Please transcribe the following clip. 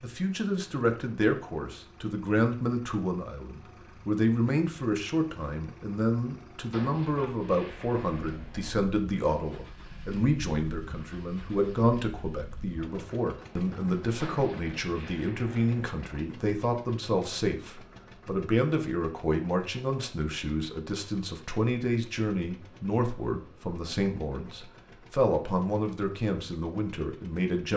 The fugitives directed their course to the Grand Manitoulin Island, where they remained for a short time, and then, to the number of about 400, descended the Ottawa, and rejoined their countrymen who had gone to Quebec the year before. In the difficult nature of the intervening country, they thought themselves safe, but a band of Iroquois marching on snowshoes a distance of 20 days' journey northward from the St. Lawrence, fell upon one of their camps in the winter and made a general